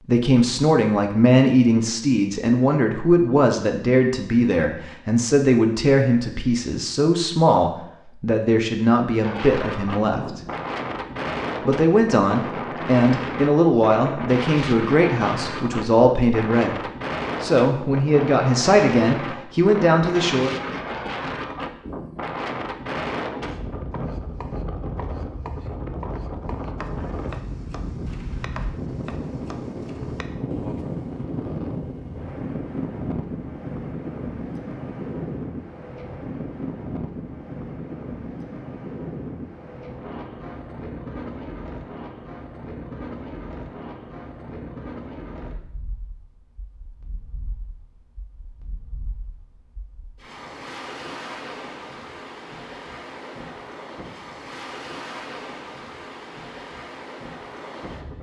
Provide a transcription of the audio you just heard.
They came snorting like man-eating steeds, and wondered who it was that dared to be there, and said they would tear him to pieces, so small that there should not be a bit of him left. But they went on, and in a little while they came to a great house, which was all painted red. So, when he had got his sight again, he went down to the shore.